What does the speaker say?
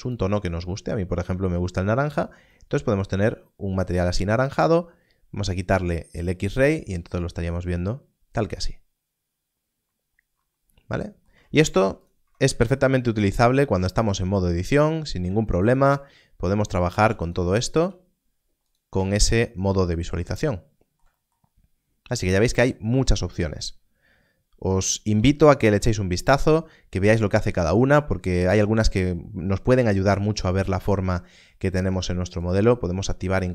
un tono que nos guste. A mí, por ejemplo, me gusta el naranja. Entonces podemos tener un material así naranjado. Vamos a quitarle el X-ray y entonces lo estaríamos viendo tal que así. ¿Vale? Y esto es perfectamente utilizable cuando estamos en modo edición, sin ningún problema. Podemos trabajar con todo esto, con ese modo de visualización. Así que ya veis que hay muchas opciones. Os invito a que le echéis un vistazo, que veáis lo que hace cada una, porque hay algunas que nos pueden ayudar mucho a ver la forma que tenemos en nuestro modelo. Podemos activar